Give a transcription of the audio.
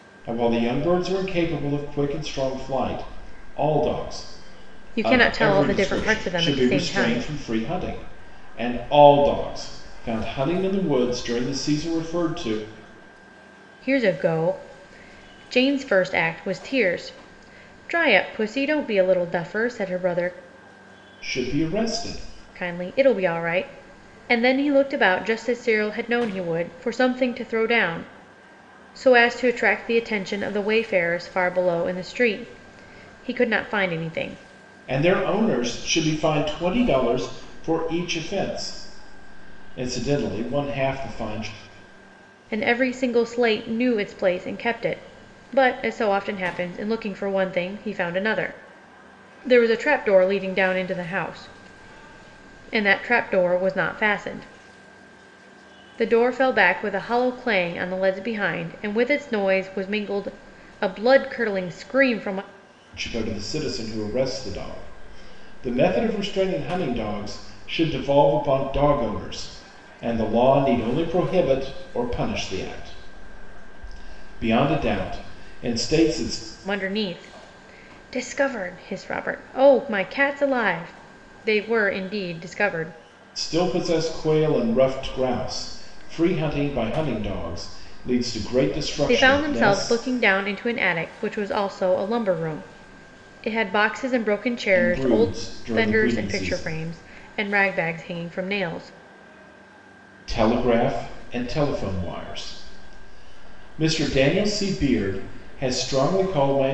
And while the young birds are incapable of quick and strong flight, all dogs, you cannot tell all the different parts of them at the same time, should be restrained from free hunting. And all dogs found hunting in the woods during the season referred to. Here's a go. Jane's first act was tears. "Dry up, Pussy, don't be a little duffer," said her brother. "Should be arrested." Kindly, "It'll be all right." And then he looked about just as Cyril had known he would, for something to throw down, so as to attract the attention of the wayfarers far below in the street. He could not find anything. And their owners should be fined $20 for each offense. Incidentally, 1/2 the fine. And every single slate knew its place and kept it. But, as so often happens, in looking for one thing, he found another. There was a trapdoor leading down into the house, and that trapdoor was not fastened. The door fell back with a hollow clang on the leads behind, and with its noise was mingled a blood-curdling scream from a... should go to the citizen who arrests the dog. The method of restraining hunting dogs should devolve upon dog owners, and the law need only prohibit or punish the act. Beyond a doubt, in states as... underneath. "Discovered," hissed Robert. "Oh, my cat's alive!" They were indeed discovered. Still possess quail and ruffed grouse. Free hunting by hunting dogs leads to great destruction. They found themselves looking down into an attic, which was also a lumber room. It had boxes and broken chairs, and old fenders and picture frames, and rag bags hanging from nails. Telegraph and telephone wires. Mr. Daniel C. Beard has strongly called my